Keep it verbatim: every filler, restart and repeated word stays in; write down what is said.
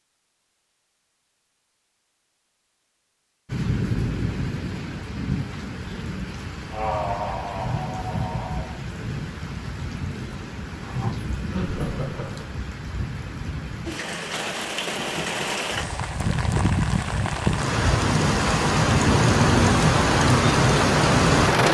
(no speech)